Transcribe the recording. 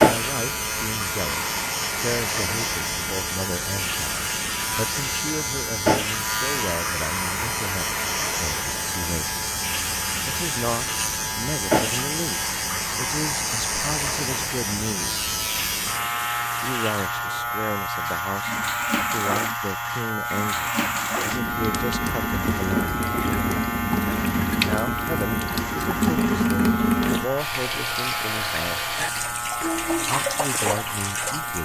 My wife, being jealous, cherished a hatred for both mother and child, but concealed her aversion so well that I never forgot it, till it was too late. It was not negative in the least. It was as positive as good news. We relished the squareness of the house, derived their keen anger, as if we had just cut them from the land. Now, heaven is the hopelessness, the more hopelessness in his house. Actually, blood means equally